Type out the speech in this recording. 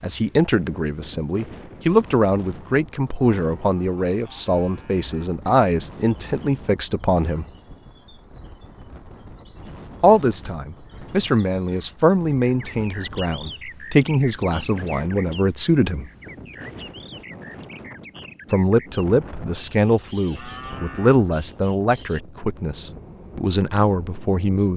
As he entered the grave assembly, he looked around with great composure upon the array of solemn faces and eyes intently fixed upon him. All this time, Mr. Manlius firmly maintained his ground, taking his glass of wine whenever it suited him. From lip to lip, the scandal flew, with little less than electric quickness. It was an hour before he moved.